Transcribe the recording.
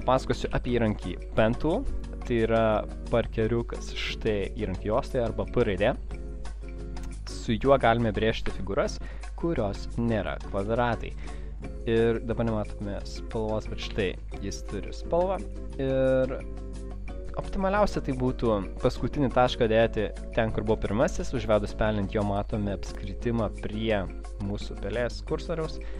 Pasakosiu apie įrankį Pentool, tai yra parkeriukas štai įrankio juostai arba P raidė. Su juo galime brėžti figūras, kurios nėra kvadratai. Ir dabar nematome spalvos, bet štai jis turi spalvą. Ir optimaliausia tai būtų paskutinį tašką dėti ten, kur buvo pirmasis. Užvedus pelę ant jo matome apskritimą prie mūsų pelės kursoriaus.